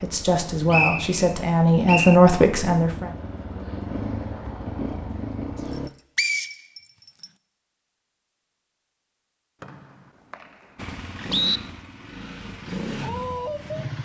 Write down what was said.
"It's just as well," she said to Annie, as the Northwicks and their friend.